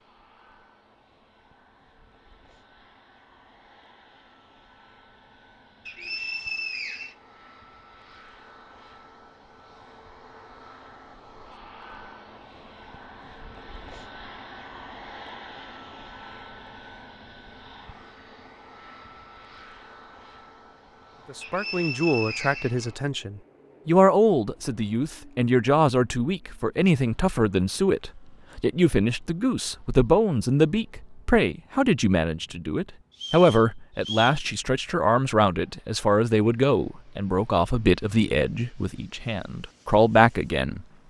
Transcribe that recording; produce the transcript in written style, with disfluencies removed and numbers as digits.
The sparkling jewel attracted his attention. "You are old," said the youth, "and your jaws are too weak for anything tougher than suet. Yet you finished the goose with the bones and the beak. Pray, how did you manage to do it?" However, at last she stretched her arms round it as far as they would go, and broke off a bit of the edge with each hand, crawled back again,